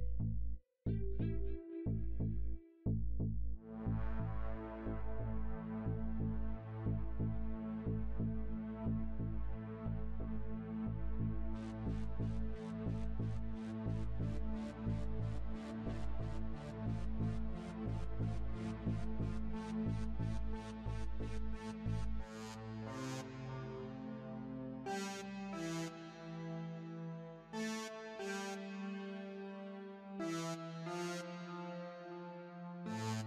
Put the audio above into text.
(no speech)